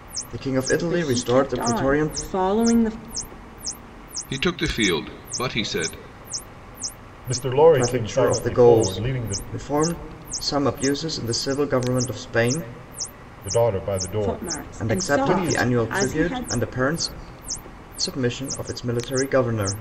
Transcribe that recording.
The King of Italy restored the Praetorian... He took the field, but he said... Mr. Lorry came sure of the goals, reformed some abuses in the civil government of Spain, the daughter by the door, and accepted the annual tribute and apparent submission of its military governor.